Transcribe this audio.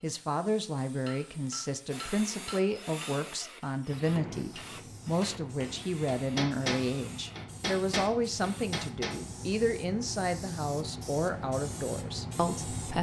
His father's library consisted principally of works on divinity, most of which he read at an early age. There was always something to do, either inside the house or out of doors.